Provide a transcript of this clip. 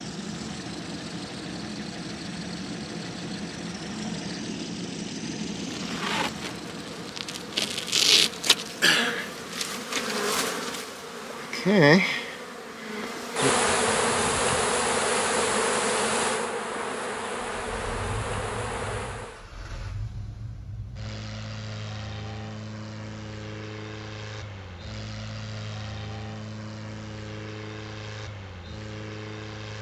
Okay.